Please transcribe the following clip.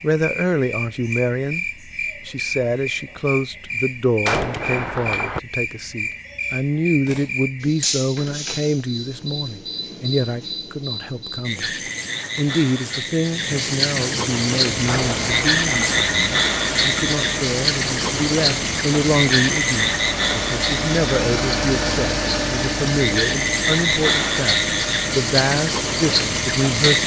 "Rather early, aren't you, Marian?" she said as she closed the door and came forward to take a seat. "I knew that it would be so when I came to you this morning, and yet I could not help coming. Indeed, as the thing has now been made known to the demons, I could not bear that you should be left any longer in ignorance, because is never able to accept as a familiar and unimportant fact the vast distance between her